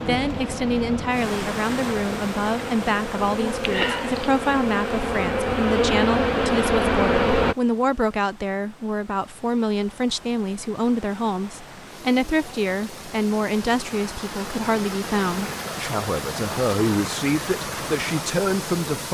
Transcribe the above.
Then, extending entirely around the room above and back of all these groups is a profile map of France from the Channel to the Swiss border. When the war broke out, there were about 4 million French families who owned their homes, and a thriftier and more industrious people could hardly be found. However, to her who received it, that she turned from